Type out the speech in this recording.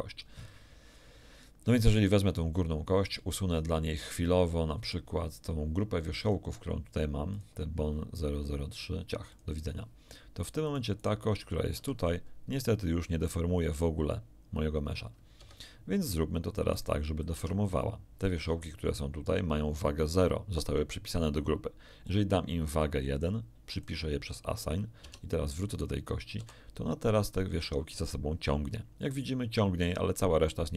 kość. No więc jeżeli wezmę tą górną kość, usunę dla niej chwilowo na przykład tą grupę wierzchołków, którą tutaj mam, ten bon 003, ciach, do widzenia. To w tym momencie ta kość, która jest tutaj, niestety już nie deformuje w ogóle mojego mesza. Więc zróbmy to teraz tak, żeby deformowała. Te wierzchołki, które są tutaj, mają wagę 0, zostały przypisane do grupy. Jeżeli dam im wagę 1, przypiszę je przez assign i teraz wrócę do tej kości, to ona teraz te wierzchołki za sobą ciągnie. Jak widzimy, ciągnie je, ale cała reszta z